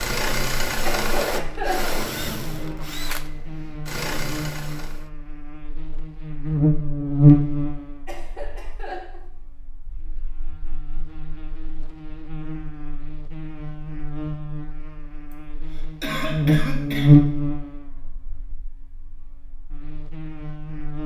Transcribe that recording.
(no speech)